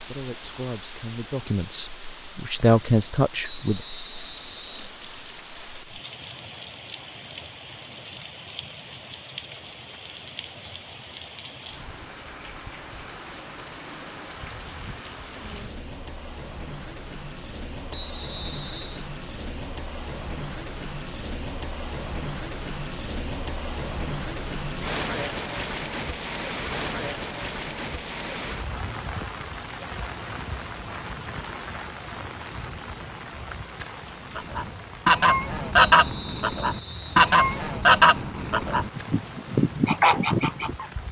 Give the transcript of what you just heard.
Godelic scribes come with documents, which thou canst touch with